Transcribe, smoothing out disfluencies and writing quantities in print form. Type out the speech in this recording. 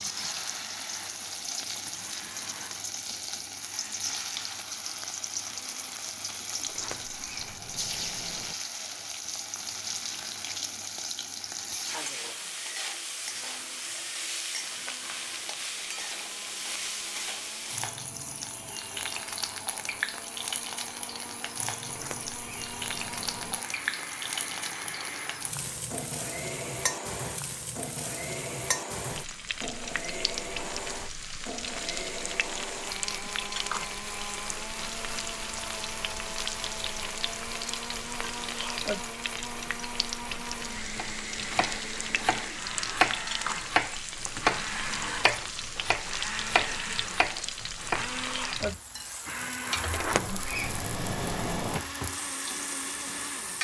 (no speech)